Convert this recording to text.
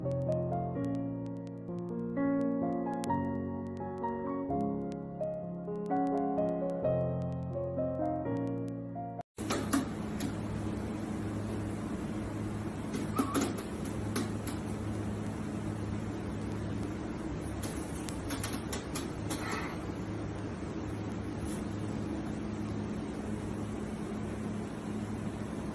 (no speech)